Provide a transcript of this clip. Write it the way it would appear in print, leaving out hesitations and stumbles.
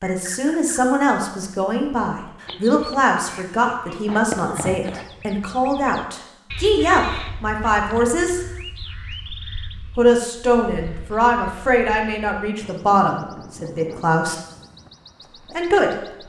But as soon as someone else was going by, Little Klaus forgot that he must not say it, and called out, "Gee up, my 5 horses!" "Put a stone in, for I'm afraid I may not reach the bottom," said Big Klaus. "And good,